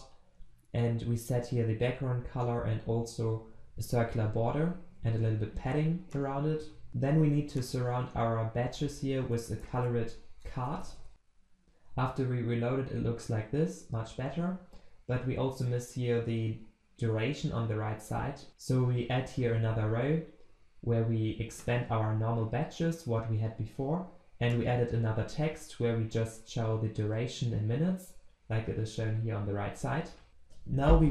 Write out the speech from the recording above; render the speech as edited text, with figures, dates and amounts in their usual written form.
and we set here the background color and also a circular border and a little bit padding around it. Then we need to surround our badges here with a colored card. After we reload it, it looks like this, much better, but we also miss here the duration on the right side. So we add here another row where we expand our normal badges, what we had before, and we added another text where we just show the duration in minutes, like it is shown here on the right side. Now we